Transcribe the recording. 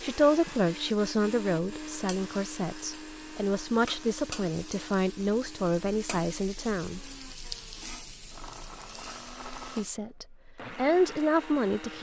She told the clerk she was on the road selling corsets, and was much disappointed to find no store of any size in the town. He said, "And enough money to